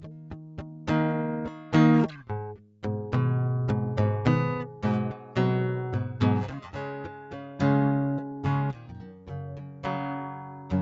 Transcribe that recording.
(no speech)